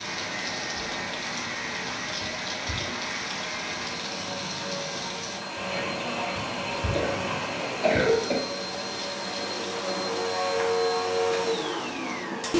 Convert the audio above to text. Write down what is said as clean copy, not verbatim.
(no speech)